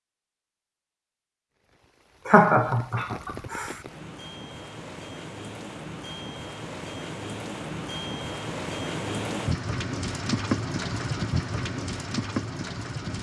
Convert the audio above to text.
(no speech)